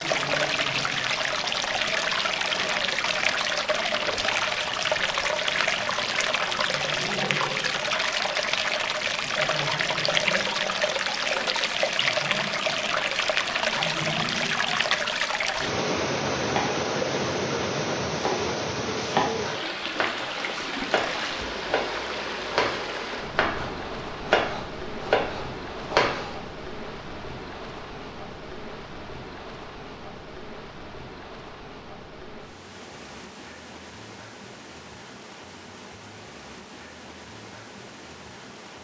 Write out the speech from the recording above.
(no speech)